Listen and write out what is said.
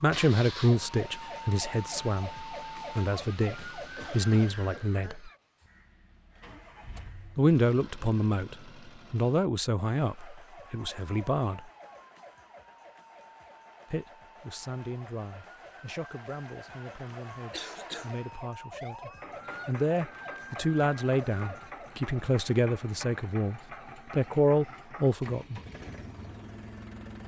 Matcham had a cruel stitch, and his head swam, and as for Dick, his knees were like lead. The window looked upon the moat, and although it was so high up, it was heavily barred. The pit was sandy and dry. A shock of brambles hung upon one hedge and made a partial shelter, and there the two lads lay down, keeping close together for the sake of warmth, their quarrel all forgotten.